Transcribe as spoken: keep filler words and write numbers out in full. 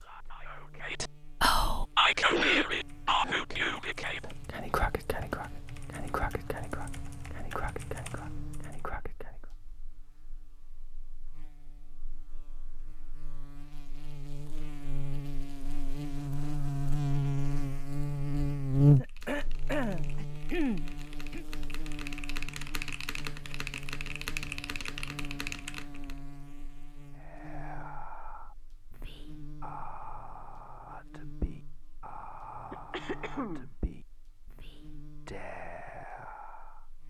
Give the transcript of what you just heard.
Oh. I can hear it. Who you became? Kenny Crockett, Kenny Crockett, Kenny Crockett, Kenny Crockett, Kenny Crockett, Kenny Crockett, Kenny Crockett, Kenny Crockett. To be